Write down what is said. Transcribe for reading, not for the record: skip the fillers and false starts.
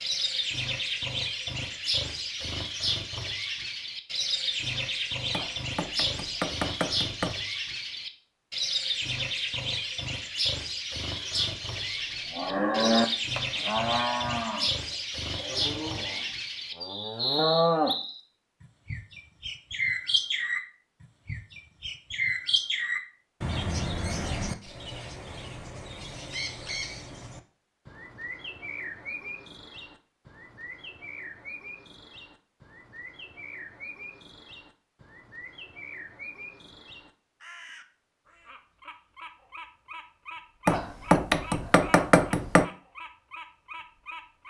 (no speech)